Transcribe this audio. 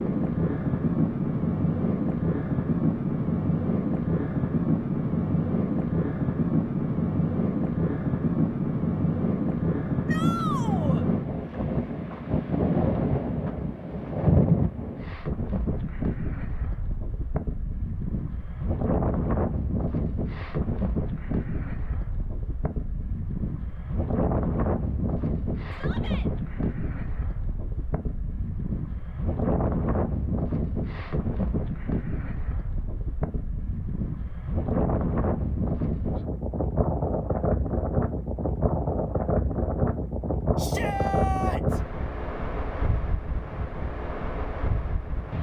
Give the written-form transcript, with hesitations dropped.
Shit!